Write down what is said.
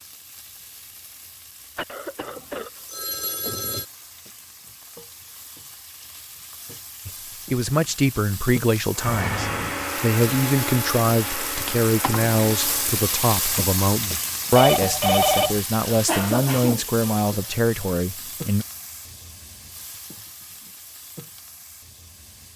It was much deeper in pre-glacial times. They had even contrived to carry canals to the top of a mountain. Wright estimates that there's not less than 1 million square miles of territory in